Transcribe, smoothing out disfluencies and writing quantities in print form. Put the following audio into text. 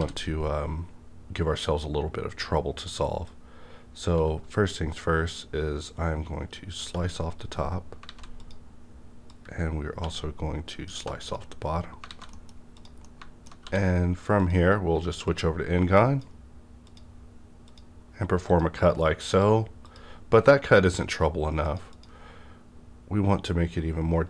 want to give ourselves a little bit of trouble to solve. So first things first is I'm going to slice off the top, and we're also going to slice off the bottom. And from here we'll just switch over to in-kind and perform a cut like so. But that cut isn't trouble enough. We want to make it even more